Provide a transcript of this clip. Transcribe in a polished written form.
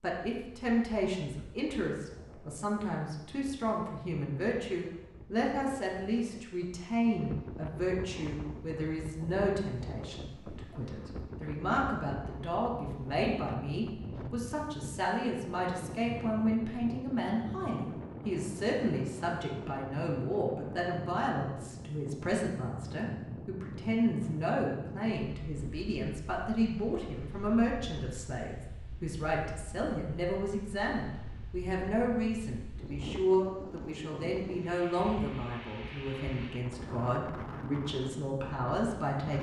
But if temptations of interest are sometimes too strong for human virtue, let us at least retain a virtue where there is no temptation to quit it. The remark about the dog, if made by me, was such a sally as might escape one when painting a man highly. He is certainly subject by no law but that of violence to his present master, who pretends no claim to his obedience but that he bought him from a merchant of slaves, whose right to sell him never was examined. We have no reason to be sure that we shall then be no longer liable to offend against God, riches, nor powers by taking